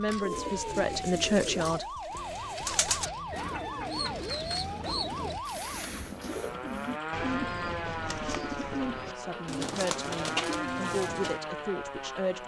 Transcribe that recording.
remembrance of his threat in the churchyard. Suddenly occurred to me, and brought with it a thought which urged